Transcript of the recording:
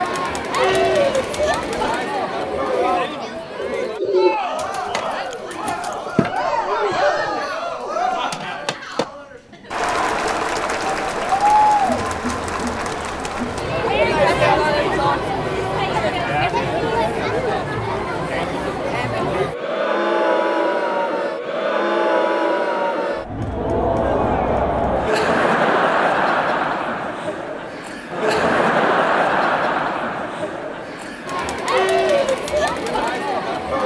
(no speech)